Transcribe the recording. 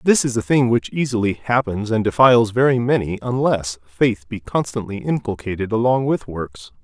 This is a thing which easily happens and defiles very many unless faith be constantly inculcated along with works.